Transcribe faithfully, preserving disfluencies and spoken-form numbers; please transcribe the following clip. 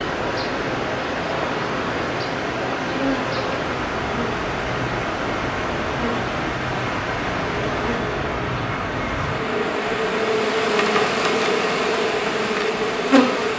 (no speech)